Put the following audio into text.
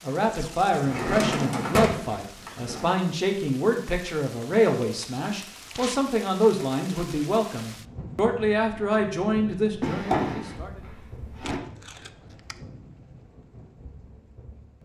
A rapid-fire impression of a glove fight, a spine-shaking word picture of a railway smash, or something on those lines would be welcome. Shortly after I joined this journey, we started...